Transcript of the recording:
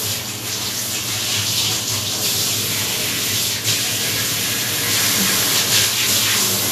(no speech)